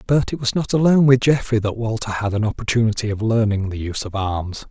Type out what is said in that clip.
But it was not alone with Geoffrey that Walter had an opportunity of learning the use of arms.